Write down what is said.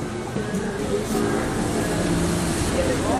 (no speech)